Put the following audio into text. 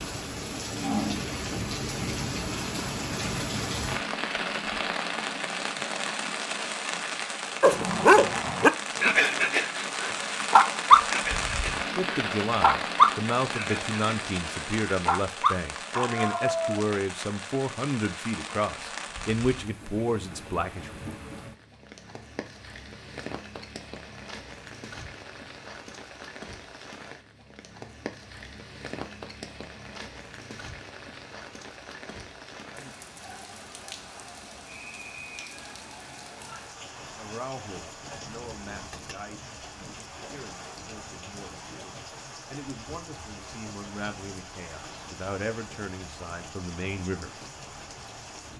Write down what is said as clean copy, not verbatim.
July, the mouth of the Tunantins appeared on the left bank, forming an estuary of some 400 feet across, in which it pours its blackish water. Araujo had no map to guide and it was wonderful to see him unraveling the chaos without ever turning aside from the main river.